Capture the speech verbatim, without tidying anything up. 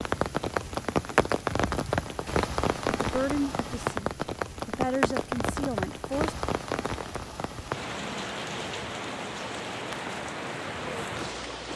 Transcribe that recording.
The burden of deceit, the fetters of concealment forced.